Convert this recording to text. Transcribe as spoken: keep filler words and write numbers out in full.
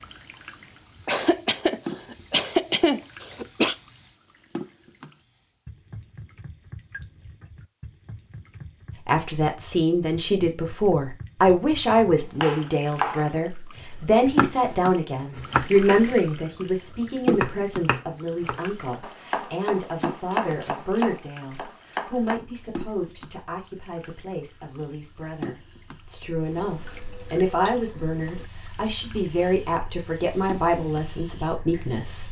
After that scene than she did before. "I wish I was Lily Dale's brother." Then he sat down again, remembering that he was speaking in the presence of Lily's uncle, and of the father of Bernard Dale, who might be supposed to occupy the place of Lily's brother. "It's true enough; and if I was Bernard, I should be very apt to forget my Bible lessons about meekness.